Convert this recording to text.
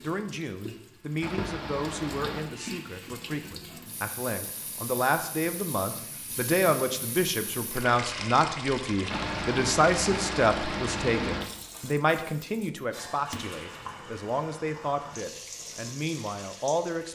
During June, the meetings of those who were in the secret were frequent. At length, on the last day of the month, the day on which the bishops were pronounced not guilty, the decisive step was taken. They might continue to expostulate as long as they thought fit, and meanwhile all their